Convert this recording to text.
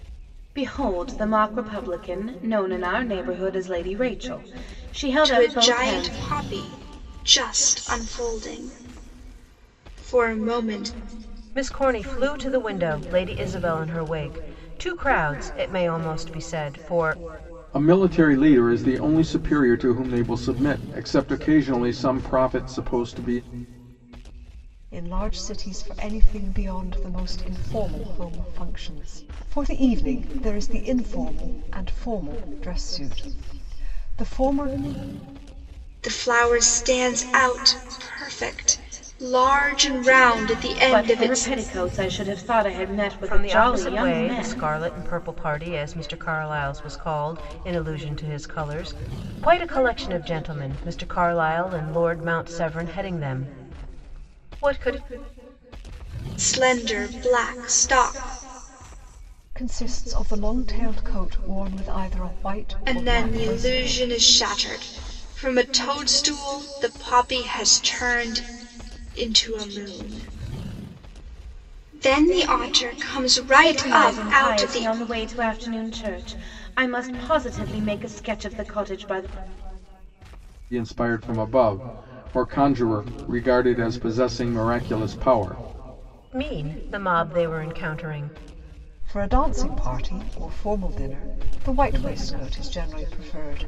Behold the mock Republican, known in our neighborhood as Lady Rachel. She held out both hands. To a giant poppy, just unfolding. For a moment, Miss Corny flew to the window, Lady Isabel in her wake. Two crowds, it may almost be said, for a military leader is the only superior to whom they will submit, except occasionally some prophet supposed to be in large cities for anything beyond the most informal home functions. For the evening, there is the informal and formal dress suit. The former... The flower stands out, perfect, large and round at the end of its... But for petticoats, I should have thought I had met with a jolly young man. The scarlet and purple party, as Mr. Carlyle's was called, in allusion to his colors. Quite a collection of gentlemen, Mr. Carlyle and Lord Mount Severn heading them. What could it be? Slender black stock. Consists of the long-tailed coat worn with either a white or and then the illusion is shattered. From a toadstool, the poppy has turned into a moon. Then the otter comes right up out of the... on the way to afternoon church. I must positively make a sketch of the cottage by the... inspired from above, or conjurer, regarded as possessing miraculous power. Mean, the mob they were encountering. For a dancing party or formal dinner, the white waistcoat is generally preferred.